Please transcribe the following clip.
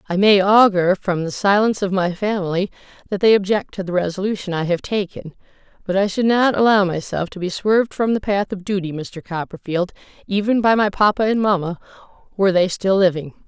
I may augur from the silence of my family that they object to the resolution I have taken, but I should not allow myself to be swerved from the path of duty, Mr. Copperfield, even by my papa and mamma, were they still living.